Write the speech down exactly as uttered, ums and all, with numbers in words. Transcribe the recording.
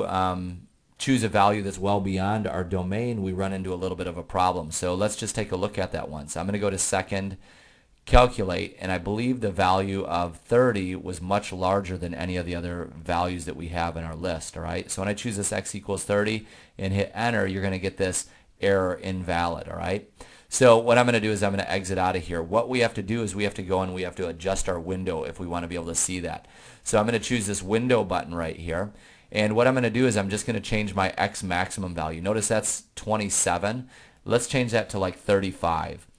um, choose a value that's well beyond our domain, we run into a little bit of a problem. So let's just take a look at that one. So I'm going to go to second, calculate, and I believe the value of thirty was much larger than any of the other values that we have in our list. All right. So when I choose this x equals thirty and hit enter, you're going to get this error invalid. All right. So what I'm going to do is I'm going to exit out of here. What we have to do is we have to go and we have to adjust our window if we want to be able to see that. So I'm going to choose this window button right here. And what I'm going to do is I'm just going to change my x maximum value. Notice that's twenty-seven. Let's change that to like thirty-five.